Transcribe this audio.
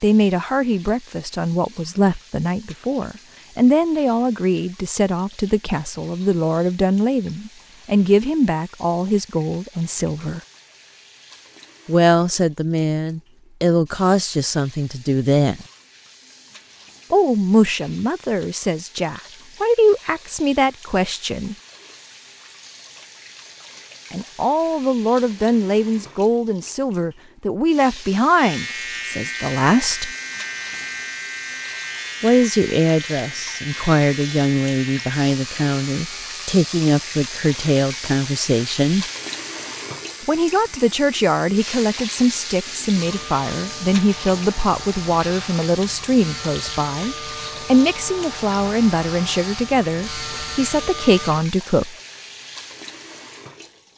They made a hearty breakfast on what was left the night before, and then they all agreed to set off to the castle of the Lord of Dunlavin, and give him back all his gold and silver. "Well," said the man, "it'll cost you something to do that." "Oh, musha mother," says Jack, "why do you ax me that question?" "And all the Lord of Dunlavin's gold and silver that we left behind," says the last. "What is your address?" inquired a young lady behind the counter, taking up the curtailed conversation. When he got to the churchyard, he collected some sticks and made a fire. Then he filled the pot with water from a little stream close by, and mixing the flour and butter and sugar together, he set the cake on to cook.